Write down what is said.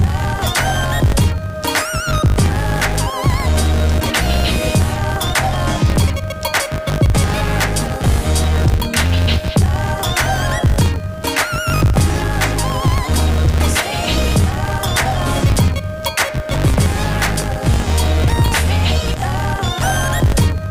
(no speech)